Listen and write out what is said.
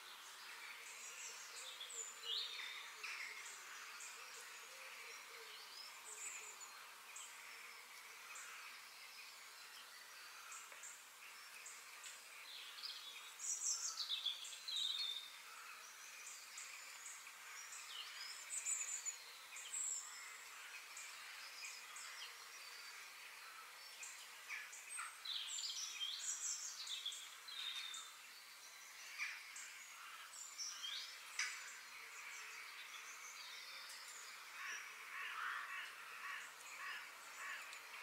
(no speech)